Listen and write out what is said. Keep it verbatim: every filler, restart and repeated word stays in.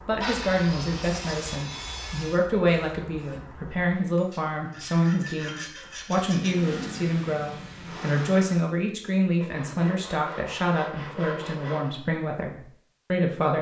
But his garden was his best medicine, and he worked away like a beaver, preparing his little farm, sowing his beans, watching eagerly to see them grow, and rejoicing over each green leaf and slender stalk that shot up and flourished in the warm spring weather. Great of Father